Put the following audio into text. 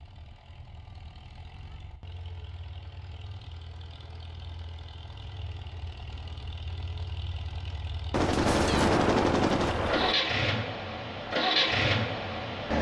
(no speech)